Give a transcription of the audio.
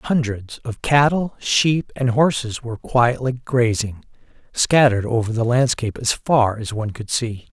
Hundreds of cattle, sheep, and horses were quietly grazing, scattered over the landscape as far as one could see.